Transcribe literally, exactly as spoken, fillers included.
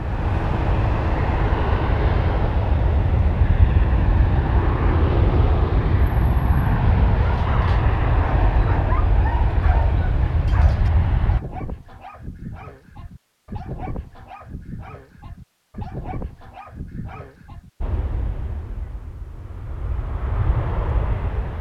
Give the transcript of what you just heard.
(no speech)